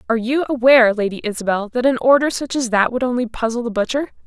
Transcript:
Are you aware, Lady Isabel, that an order such as that would only puzzle the butcher?